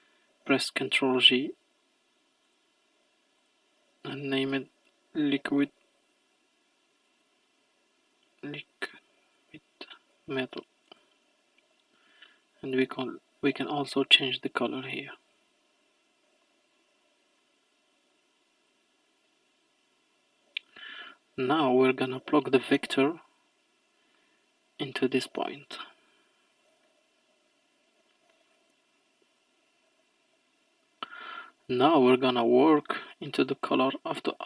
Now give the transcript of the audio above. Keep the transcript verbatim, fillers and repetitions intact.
press Control G and name it liquid liquid metal, and we can we can also change the color here. Now we're gonna plug the vector into this point. Now we're gonna work into the color of the